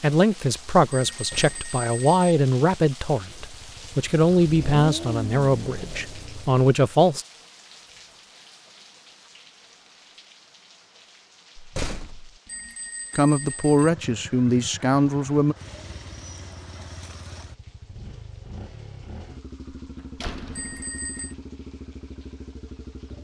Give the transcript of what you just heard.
At length his progress was checked by a wide and rapid torrent, which could only be passed on a narrow bridge, on which a false come of the poor wretches whom these scoundrels were...